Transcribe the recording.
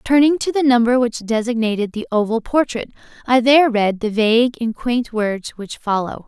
Turning to the number which designated the oval portrait, I there read the vague and quaint words which follow.